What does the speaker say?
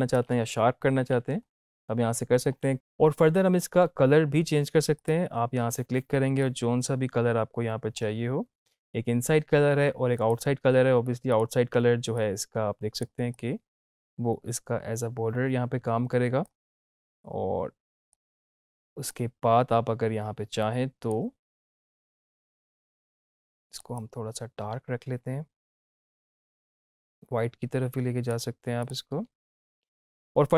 चाहते हैं या शार्प करना चाहते हैं, अब यहाँ से कर सकते हैं। और फर्दर हम इसका कलर भी चेंज कर सकते हैं। आप यहाँ से क्लिक करेंगे और जोन सा भी कलर आपको यहाँ पर चाहिए हो, एक इनसाइड कलर है और एक आउटसाइड कलर है। ऑब्वियसली आउटसाइड कलर जो है इसका आप देख सकते हैं कि वो इसका एज अ बॉर्डर यहाँ पे काम करेगा। और उसके बाद आप अगर यहाँ पे चाहें तो इसको हम थोड़ा सा डार्क रख लेते हैं, वाइट की तरफ भी लेके जा सकते हैं आप इसको। और